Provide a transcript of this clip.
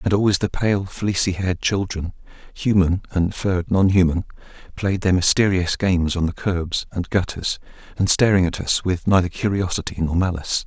and always the pale, fleecy-haired children, human and furred non-human, played their mysterious games on the curbs and gutters, and staring at us with neither curiosity nor malice.